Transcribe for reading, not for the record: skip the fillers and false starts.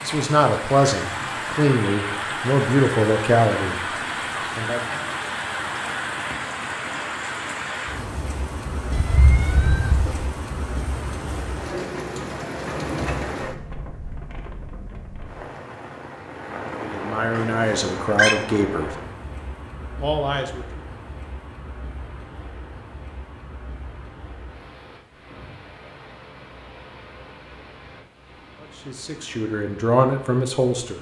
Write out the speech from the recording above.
This was not a pleasant, cleanly, nor beautiful locality. The admiring eyes of a crowd of gapers. All eyes were his 6-shooter and drawn it from his holster.